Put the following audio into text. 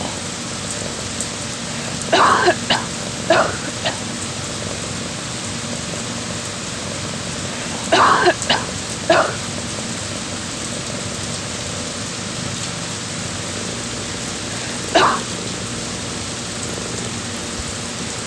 (no speech)